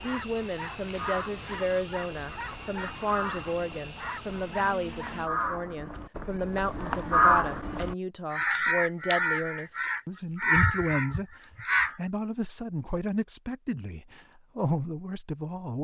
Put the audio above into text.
These women, from the deserts of Arizona, from the farms of Oregon, from the valleys of California, from the mountains of Nevada and Utah, were in deadly earnest. And influenza, and all of a sudden, quite unexpectedly. Oh, the worst of all